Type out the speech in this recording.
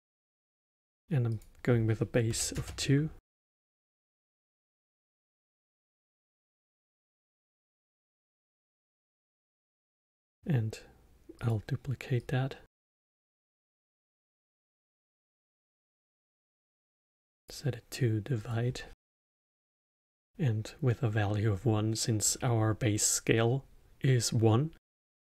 And I'm going with a base of 2. And I'll duplicate that. Set it to divide. And with a value of 1, since our base scale is 1,